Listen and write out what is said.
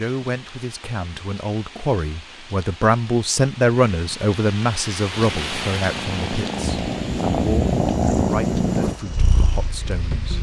Joe went with his cam to an old quarry where the brambles sent their runners over the masses of rubble thrown out from the pits, and warmed and ripened their fruit on the hot stones.